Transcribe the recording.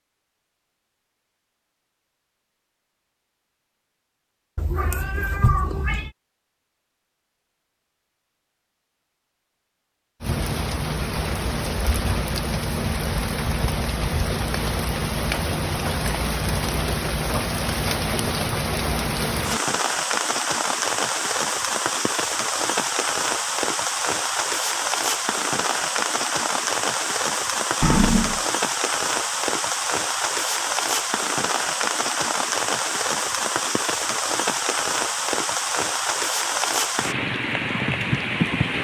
(no speech)